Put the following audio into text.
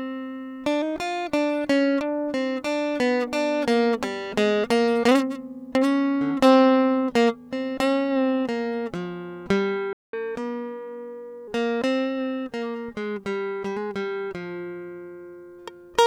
(no speech)